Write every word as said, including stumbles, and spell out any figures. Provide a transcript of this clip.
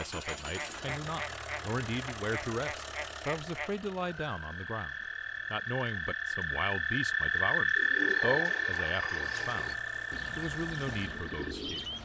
myself at night, I knew not, nor indeed where to rest, for I was afraid to lie down on the ground, not knowing but some wild beast might devour me, though, as I afterwards found, there was really no need for those fears.